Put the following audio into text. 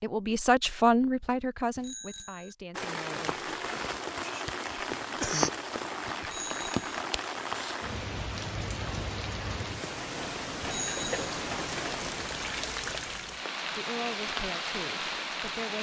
"It will be such fun," replied her cousin, with eyes dancing merrily. The Earl was pale too, but there was